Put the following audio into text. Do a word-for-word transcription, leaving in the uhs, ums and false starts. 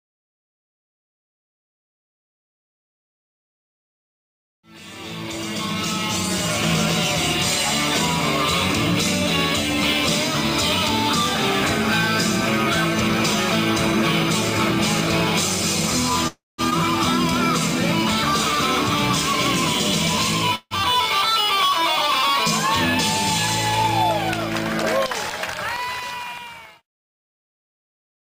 (no speech)